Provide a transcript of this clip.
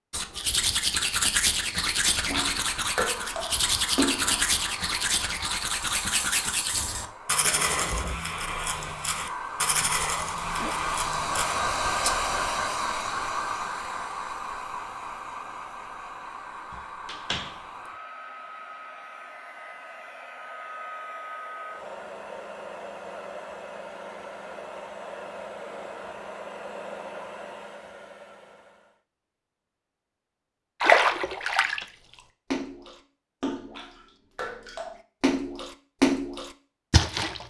(no speech)